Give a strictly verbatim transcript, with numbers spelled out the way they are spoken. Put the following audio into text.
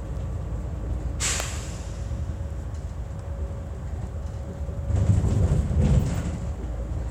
(no speech)